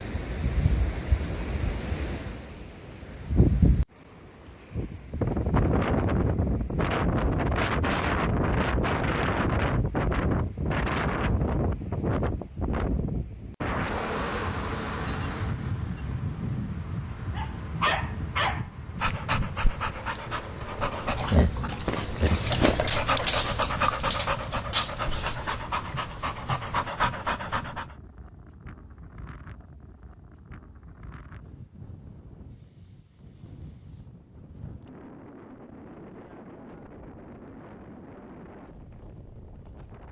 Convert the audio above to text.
(no speech)